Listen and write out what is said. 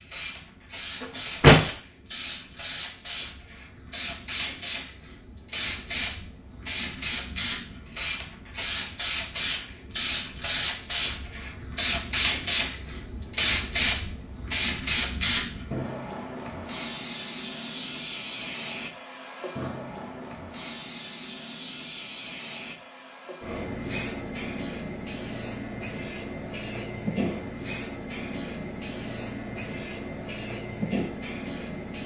(no speech)